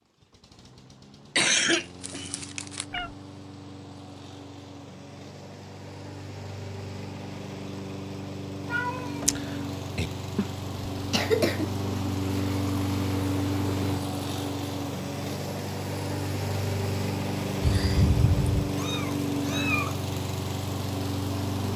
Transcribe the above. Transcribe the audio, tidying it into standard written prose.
(no speech)